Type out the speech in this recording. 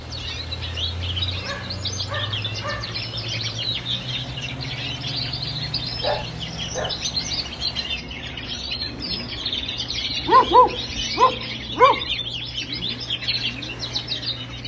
(no speech)